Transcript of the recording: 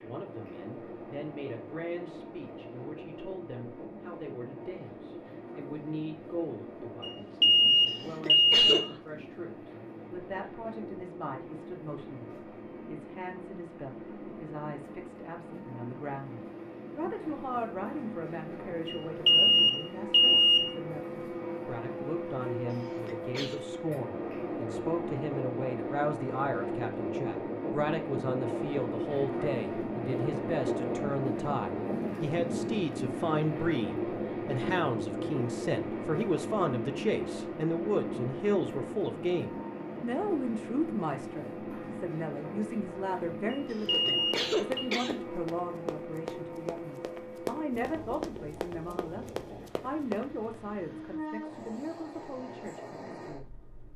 One of the men then made a grand speech in which he told them how they were to dance. They would need gold to buy these things, as well as fresh troops. With that project in his mind, he stood motionless, his hands in his belt, his eyes fixed absently on the ground. Rather too hard riding for a man who carries your weight of burden, Master, said Merlin. Braddock looked on him with a gaze of scorn, and spoke to him in a way that roused the ire of Captain Jack. Braddock was on the field the whole day, and did his best to turn the tide. He had steeds of fine breed, and hounds of keen scent, for he was fond of the chase, and the woods and hills were full of game. No, in truth, Maestro, said Nello, using his lather very deliberately, as if he wanted to prolong the operation to the utmost. I never thought of placing them on a level. I know your science comes next to the miracles of Holy Church.